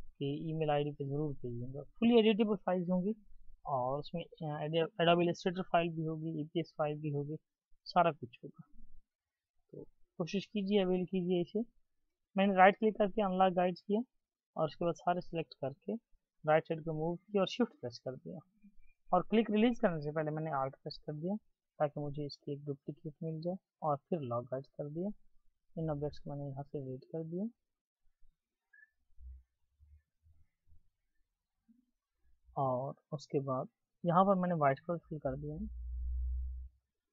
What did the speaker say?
कि email ID पे ज़रूर भेजिएगा। फुली एडिटेबल फाइल्स होंगी और उसमें एडोबी इलस्ट्रेटर फाइल भी होगी, EPS फाइल भी होगी, सारा कुछ होगा। तो कोशिश कीजिए, अवेल कीजिए इसे। मैंने राइट क्लिक करके अनलॉक गाइड्स किया और उसके बाद सारे सिलेक्ट करके राइट साइड को मूव किया और शिफ्ट प्रेस कर दिया और क्लिक रिलीज करने से पहले मैंने आल्ट प्रेस कर दिया ताकि मुझे इसकी एक डुप्लीकेट मिल जाए और फिर लॉक गाइड्स कर दिया। इन ऑब्जेक्ट्स को मैंने यहाँ से रीड कर दिया और उसके बाद यहाँ पर मैंने वाइट कलर फिल कर दिया है